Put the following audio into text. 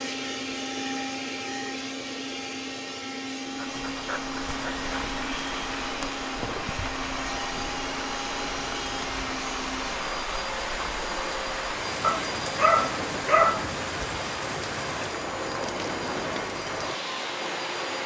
(no speech)